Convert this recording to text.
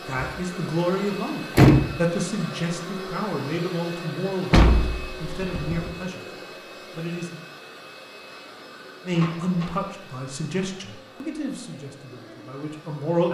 That is the glory of life, that the suggestive power may belong to moral weight instead of mere pleasure, but it is made untouched by suggestion, negative suggestibility, by which a moral